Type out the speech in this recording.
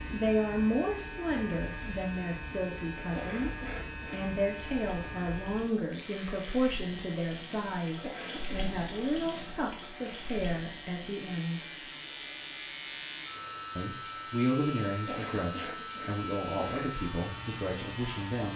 They are more slender than their silky cousins, and their tails are longer in proportion to their size and have little tufts of hair at the ends. We owe them an airing of grudge, and we owe all other people the grudge of wishing them